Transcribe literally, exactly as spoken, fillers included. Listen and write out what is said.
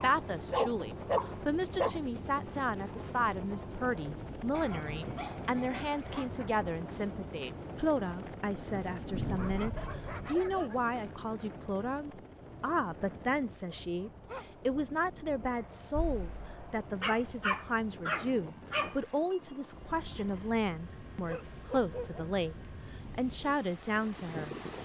Bathos, truly. But Mister Toomey sat down at the side of Miss Purdy, millinery, and their hands came together in sympathy. "Clodagh," I said after some minutes, "do you know why I called you Clodagh?" "Ah, but then," says she, "it was not to their bad souls that the vices and crimes were due, but only to this question of land, close to the lake," and shouted down to her.